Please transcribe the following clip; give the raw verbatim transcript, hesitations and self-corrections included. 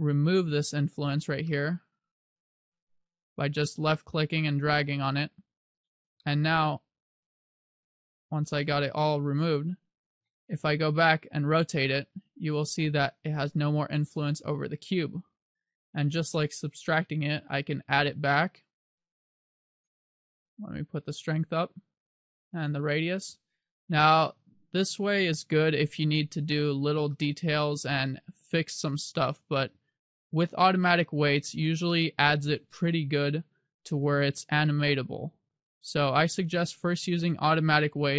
remove this influence right here by just left clicking and dragging on it. And now, once I got it all removed, if I go back and rotate it, you will see that it has no more influence over the cube. And just like subtracting it, I can add it back. Let me put the strength up and the radius. Now, this way is good if you need to do little details and fix some stuff, but with automatic weights, usually adds it pretty good to where it's animatable. So I suggest first using automatic weights.